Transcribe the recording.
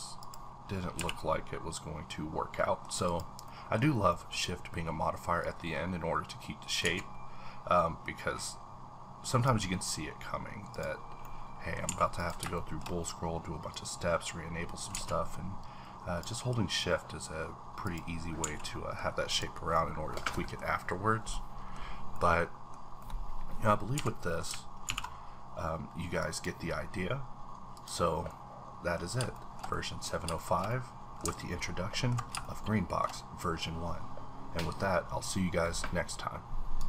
didn't look like it was going to work out. So I do love shift being a modifier at the end in order to keep the shape, because sometimes you can see it coming that, hey, I'm about to have to go through bull scroll, do a bunch of steps, re-enable some stuff, and just holding shift is a pretty easy way to have that shape around in order to tweak it afterwards. But you know, I believe with this, you guys get the idea. So that is it. Version 7.05 with the introduction of Greenbox version 1. And with that, I'll see you guys next time.